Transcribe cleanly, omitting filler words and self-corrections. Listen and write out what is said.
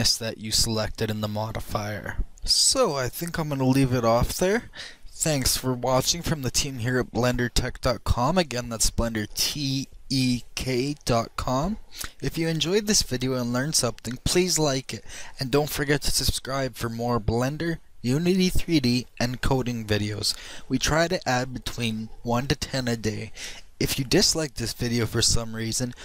that you selected in the modifier. So I think I'm going to leave it off there. Thanks for watching from the team here at BlenderTech.com. Again, that's BlenderTech.com. If you enjoyed this video and learned something, please like it. And don't forget to subscribe for more Blender, Unity 3D, and coding videos. We try to add between 1 to 10 a day. If you dislike this video for some reason,